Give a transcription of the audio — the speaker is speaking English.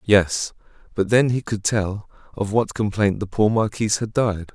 Yes, but then he could tell of what complaint the poor Marquise had died.